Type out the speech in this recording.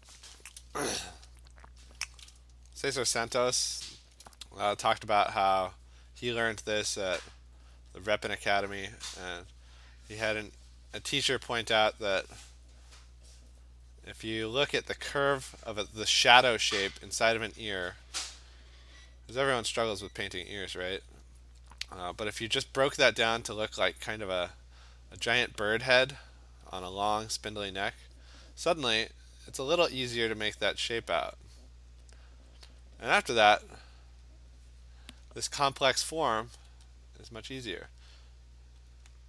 Cesar Santos talked about how he learned this at the Repin Academy, and he had a teacher point out that if you look at the curve of the shadow shape inside of an ear, because everyone struggles with painting ears, right? But if you just broke that down to look like kind of a giant bird head on a long spindly neck, suddenly it's a little easier to make that shape out. And after that, this complex form is much easier.